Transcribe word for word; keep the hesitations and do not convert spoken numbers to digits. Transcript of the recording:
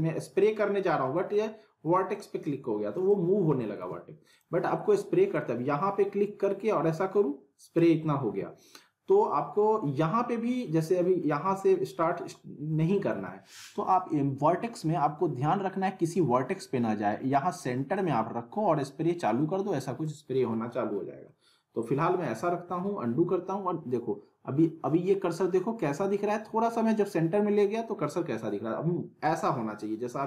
मैं स्प्रे करने जा रहा हूँ बट ये वर्टेक्स पे क्लिक हो गया तो वो मूव होने लगा वर्टेक्स। बट आपको स्प्रे करते हैं यहाँ पे क्लिक करके और ऐसा करूँ, स्प्रे इतना हो गया। तो आपको यहाँ पे भी जैसे अभी यहाँ से स्टार्ट नहीं करना है तो आप वर्टेक्स में आपको ध्यान रखना है किसी वर्टेक्स पे ना जाए, यहाँ सेंटर में आप रखो और स्प्रे चालू कर दो, ऐसा कुछ स्प्रे होना चालू हो जाएगा। तो फिलहाल मैं ऐसा रखता हूँ, अंडू करता हूँ और देखो अभी अभी ये कर्सर देखो कैसा दिख रहा है। थोड़ा सा मैं जब सेंटर में ले गया तो कर्सर कैसा दिख रहा है, अभी ऐसा होना चाहिए जैसा